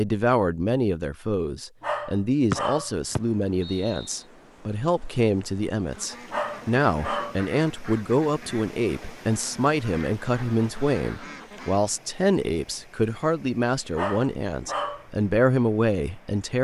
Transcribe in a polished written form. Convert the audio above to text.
They devoured many of their foes, and these also slew many of the ants. But help came to the emmets. Now an ant would go up to an ape and smite him and cut him in twain, whilst 10 apes could hardly master one ant, and bear him away and tear